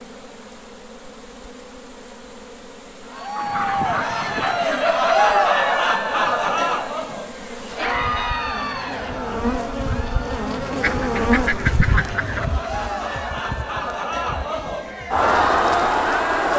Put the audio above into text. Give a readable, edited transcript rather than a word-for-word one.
(no speech)